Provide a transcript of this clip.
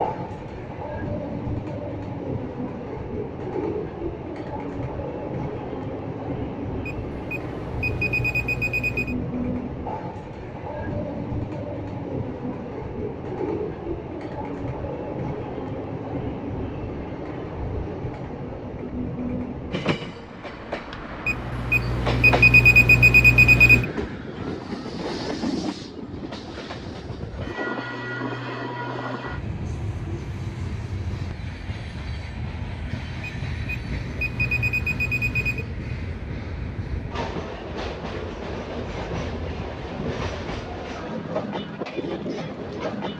(no speech)